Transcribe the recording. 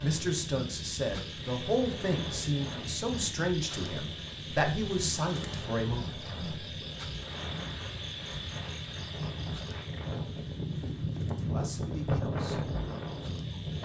Mr. Stubbs said the whole thing seemed so strange to him that he was silent for a moment. Los Filipinos.